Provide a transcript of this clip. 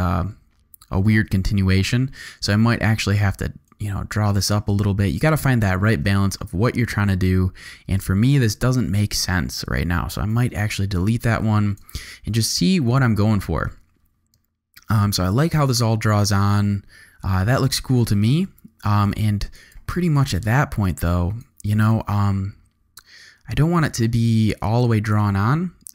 a weird continuation. So I might actually have to, draw this up a little bit. You got to find that right balance of what you're trying to do. And for me, this doesn't make sense right now. So I might actually delete that one and just see what I'm going for. So I like how this all draws on. That looks cool to me. And pretty much at that point though, I don't want it to be all the way drawn on.